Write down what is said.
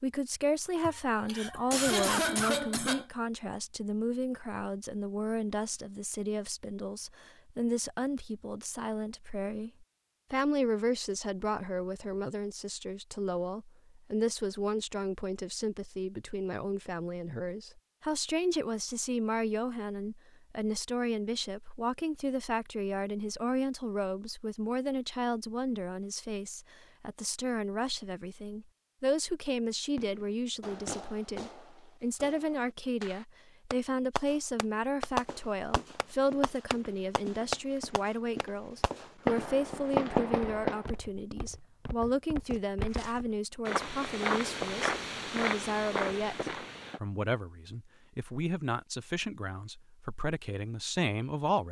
We could scarcely have found in all the world a more complete contrast to the moving crowds and the whir and dust of the city of spindles than this unpeopled, silent prairie. Family reverses had brought her with her mother and sisters to Lowell, and this was one strong point of sympathy between my own family and hers. How strange it was to see Mar Johannan, a Nestorian bishop, walking through the factory yard in his oriental robes with more than a child's wonder on his face at the stir and rush of everything. Those who came as she did were usually disappointed. Instead of an Arcadia, they found a place of matter-of-fact toil, filled with a company of industrious, wide-awake girls who were faithfully improving their opportunities, while looking through them into avenues towards profit and usefulness, more desirable yet. From whatever reason, if we have not sufficient grounds for predicating the same of all